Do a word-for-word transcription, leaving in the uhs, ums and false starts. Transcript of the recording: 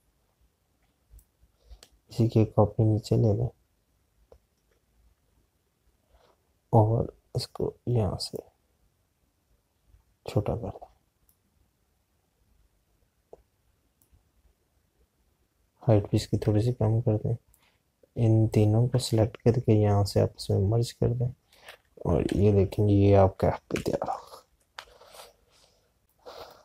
इसी की कॉपी नीचे ले लें और इसको यहाँ से छोटा कर दें, हाइट भी इसकी थोड़ी सी कम कर दें। इन तीनों को सिलेक्ट करके यहाँ से आपस में मर्ज कर दें और ये देखेंगे ये आपका ऐप तैयार हो।